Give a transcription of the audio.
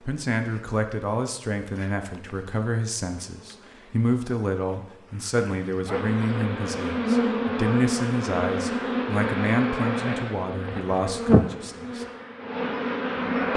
Prince Andrew collected all his strength in an effort to recover his senses. He moved a little, and suddenly there was a ringing in his ears, a dimness in his eyes, and like a man plunged into water, he lost consciousness.